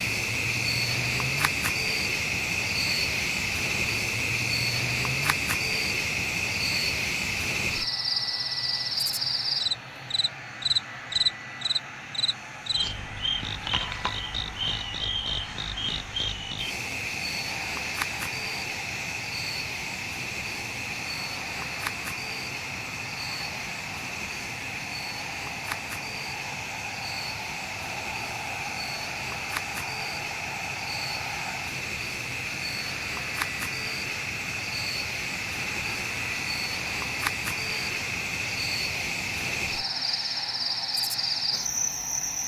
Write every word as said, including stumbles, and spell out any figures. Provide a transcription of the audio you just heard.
(no speech)